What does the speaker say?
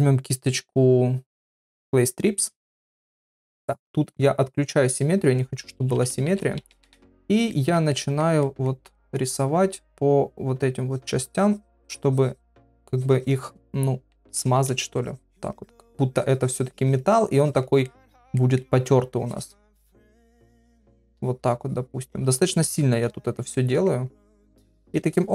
Возьмем кисточку Clay Strips. Так, тут я отключаю симметрию, я не хочу, чтобы была симметрия. И я начинаю вот рисовать по вот этим вот частям, чтобы как бы их, ну, смазать, что ли. Так вот, как будто это все-таки металл, и он такой будет потертый у нас. Вот так вот, допустим. Достаточно сильно я тут это все делаю. И таким